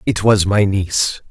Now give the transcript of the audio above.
It was my niece.